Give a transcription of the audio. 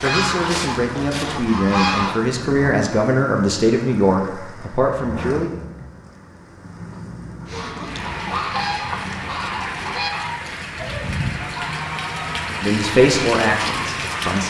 For his service in breaking up the Tweed Ring and for his career as governor of the state of New York, apart from purely... Then his face or actions.